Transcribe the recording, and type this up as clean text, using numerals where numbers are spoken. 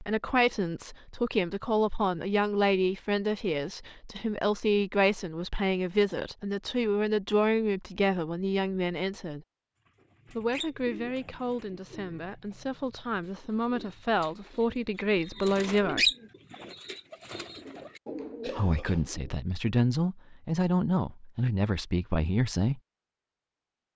an acquaintance took him to call upon a young lady friend of his to whom Elsie Grayson was paying a visit, and the two were in the drawing room together when the young men entered. The weather grew very cold in December, and several times the thermometer fell to 40 degrees below zero. Oh, I couldn't say that, Mr. Denzil, as I don't know, and I never speak by hearsay.